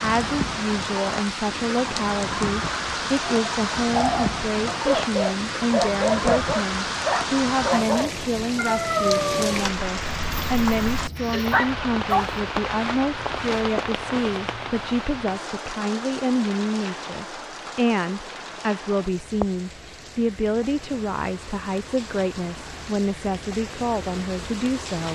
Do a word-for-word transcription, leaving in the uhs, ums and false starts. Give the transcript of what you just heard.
As is usual in such a locality, it is the home of brave fishermen and daring boatmen, who have many thrilling rescues to remember, and many stormy encounters with the utmost fury of the sea, but you possess a kindly and winning nature, and, as will be seen, the ability to rise to heights of greatness when necessity called on her to do so.